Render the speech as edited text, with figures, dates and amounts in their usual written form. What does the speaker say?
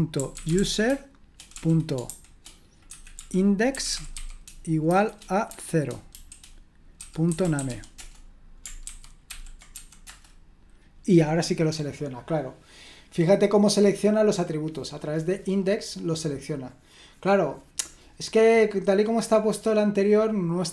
.user.index igual a 0. .name. Y ahora sí que lo selecciona, claro. Fíjate cómo selecciona los atributos. A través de index los selecciona. Claro, es que tal y como está puesto el anterior, no está